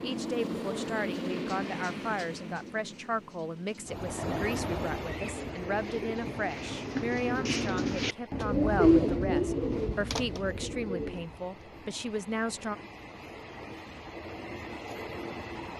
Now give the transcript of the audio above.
Each day before starting, we had gone to our fires and got fresh charcoal and mixed it with some grease we brought with us and rubbed it in afresh. Mary Armstrong had kept on well with the rest. Her feet were extremely painful, but she was now strong.